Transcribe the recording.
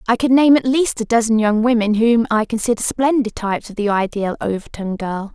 I could name at least a dozen young women whom I consider splendid types of the ideal Overton girl.